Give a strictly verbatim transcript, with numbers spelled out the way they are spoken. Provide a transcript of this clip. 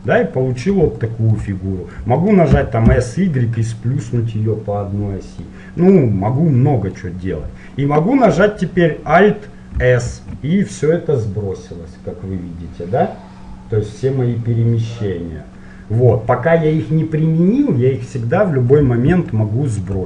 Да, и получил вот такую фигуру. Могу нажать там эс игрек и сплюснуть ее по одной оси. Ну, могу много чего делать. И могу нажать теперь альт эс. И все это сбросилось, как вы видите, да? То есть все мои перемещения. Вот. Пока я их не применил, я их всегда в любой момент могу сбросить.